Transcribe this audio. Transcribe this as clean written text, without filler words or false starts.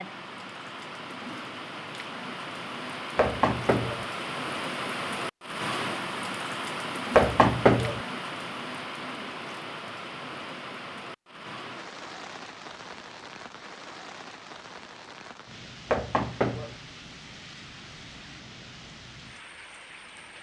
(no speech)